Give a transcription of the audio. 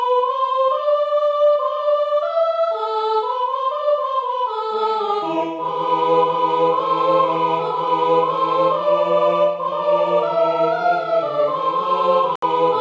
(no speech)